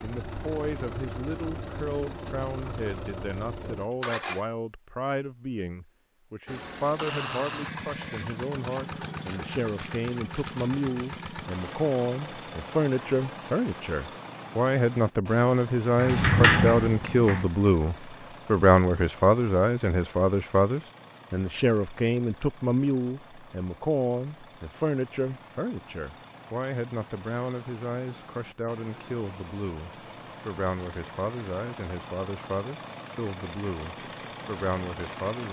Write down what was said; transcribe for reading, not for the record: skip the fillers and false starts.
In the poise of his little curled crowned head did there not sit all that wild pride of being, which his father had hardly crushed in his own heart, when the sheriff came and took my mule, and the corn, and furniture. Furniture? Why had not the brown of his eyes crushed out and killed the blue? For brown were his father's eyes, and his father's father's. And the sheriff came and took my mule, and my corn, and furniture. Furniture? Why had not the brown of his eyes crushed out and killed the blue? For brown were his father's eyes, and his father's father's. Killed the blue. For brown were his father's